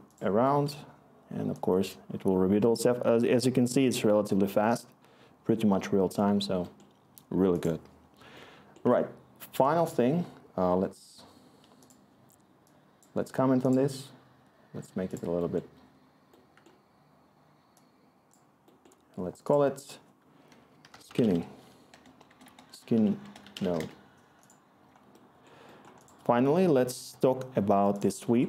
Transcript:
around, and of course it will reveal itself. As you can see, it's relatively fast, pretty much real time, so really good. All right, final thing, let's comment on this. Let's make it a little bit, let's call it skin node. Finally, let's talk about the sweep.